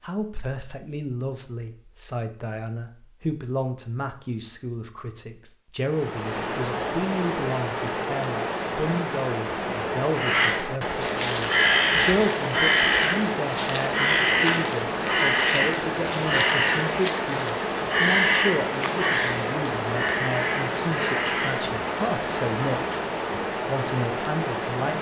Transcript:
"How perfectly lovely!" sighed Diana, who belonged to Matthew's school of critics. Geraldine was a queenly blonde with hair like spun gold and velvety purple eyes. Children that use their hair in a fever or sell it to get money for some good deed, and I'm sure I wouldn't mind weaving her hair in some such fashion, half so much. "Want another candle to light